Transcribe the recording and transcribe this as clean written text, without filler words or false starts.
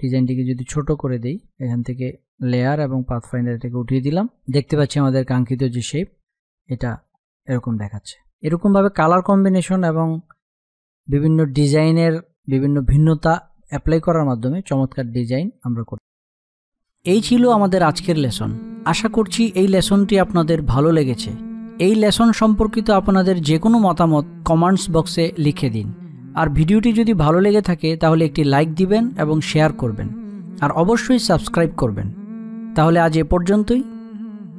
ডিজাইনটিকে যদি ছোট করে দেই, এখান থেকে লেয়ার এবং পাথফাইন্ডার এটাকে উঠিয়ে দিলাম, দেখতে পাচ্ছি আমাদের কাঙ্ক্ষিত যে শেপ এটা এরকম দেখাচ্ছে। এরকমভাবে কালার কম্বিনেশন এবং বিভিন্ন ডিজাইনের বিভিন্ন ভিন্নতা অ্যাপ্লাই করার মাধ্যমে চমৎকার ডিজাইন আমরা করি। এই ছিল আমাদের আজকের লেসন। আশা করছি এই লেসনটি আপনাদের ভালো লেগেছে। এই লেসন সম্পর্কিত আপনাদের যে কোনো মতামত কমেন্টস বক্সে লিখে দিন। আর ভিডিওটি যদি ভালো লেগে থাকে তাহলে একটি লাইক দিবেন এবং শেয়ার করবেন, আর অবশ্যই সাবস্ক্রাইব করবেন। তাহলে আজ এ পর্যন্তই।